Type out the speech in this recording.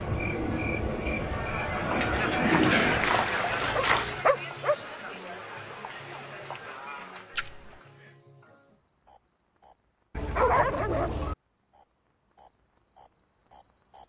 (no speech)